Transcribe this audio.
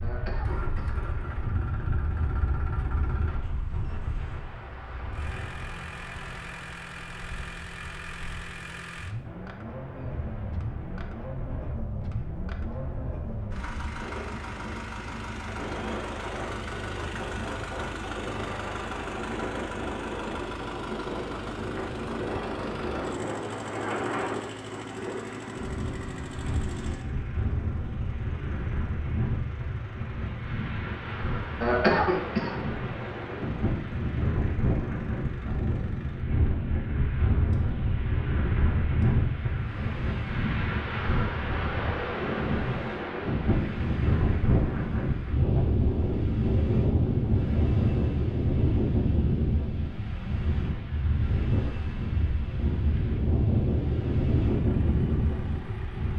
(no speech)